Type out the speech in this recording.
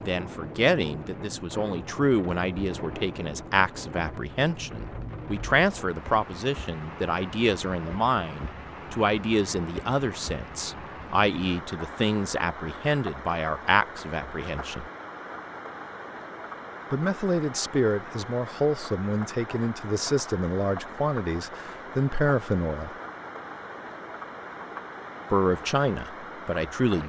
then forgetting that this was only true when ideas were taken as acts of apprehension, we transfer the proposition that ideas are in the mind to ideas in the other sense, i.e., to the things apprehended by our acts of apprehension. The methylated spirit is more wholesome when taken into the system in large quantities than paraffin oil. Burr of China, but I truly